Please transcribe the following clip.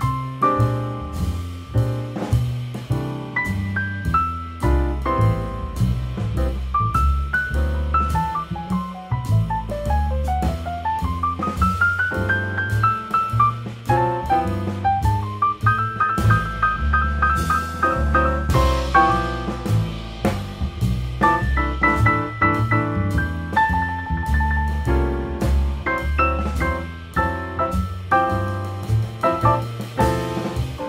(no speech)